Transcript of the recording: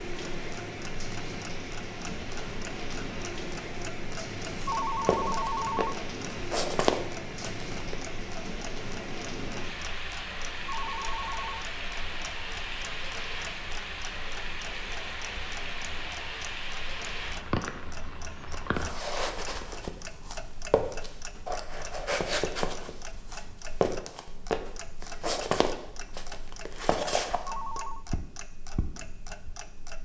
(no speech)